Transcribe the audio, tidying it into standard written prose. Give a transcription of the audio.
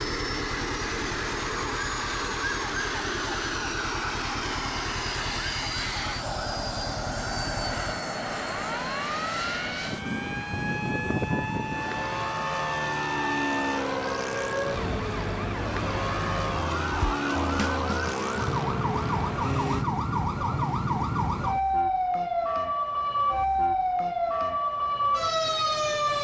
(no speech)